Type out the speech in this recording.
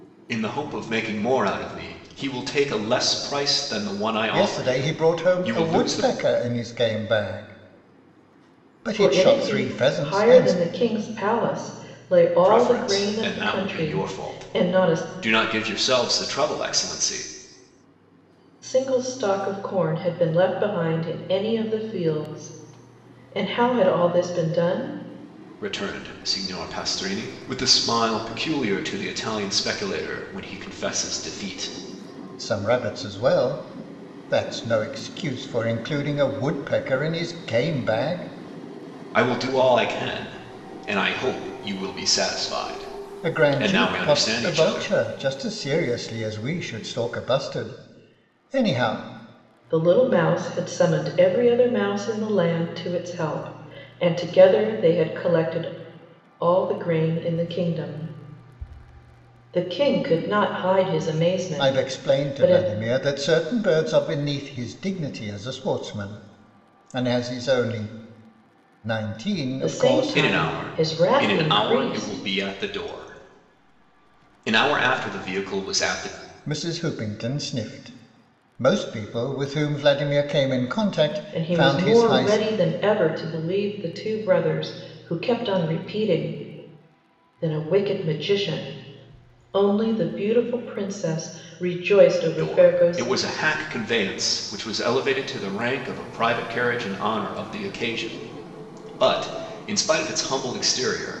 In the hope of making more out of me, he will take a less price than the one I offered. Yesterday he brought home a woodpecker in his game bag. But he had shot 3 pheasants. Higher than the king's palace lay all the grain of the country, your fault. And not a... Do not give yourselves the trouble, Excellency. Single stalk of corn had been left behind in any of the fields. And how had all this been done? Returned Signor Pastrini, with the smile peculiar to the Italian speculator when he confesses defeat. Some rabbits as well. That's no excuse for including a woodpecker in his game bag. I will do all I can, and I hope you will be satisfied. A grand duke costs a vulture just as seriously as we should stalk a bustard. Anyhow, the little mouse had summoned every other mouse in the land to its help, and together they had collected all the grain in the kingdom. The king could not hide his amazement. I've explained to Vladimir that certain birds are beneath his dignity as a sportsman, and as he's only 19, of course. In an hour. In an hour it will be at the door. An hour after the vehicle was at the... Mrs. Hoopington sniffed. Most people with whom Vladimir came in contact found his more ready than ever to believe the 2 brothers who kept on repeating, than a wicked magician. Only the beautiful princess rejoiced over Fergo's... It was a hack conveyance, which was elevated to the rank of a private carriage in honor of the occasion. But, in spite of its humble exterior,